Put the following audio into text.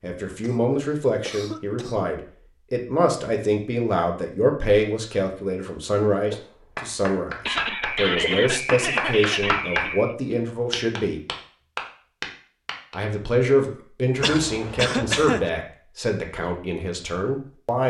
After a few moments' reflection, he replied, "It must, I think, be allowed that your pay was calculated from sunrise to sunrise. There was no specification of what the interval should be." "I have the pleasure of introducing Captain Servadac," said the Count in his turn. "Why,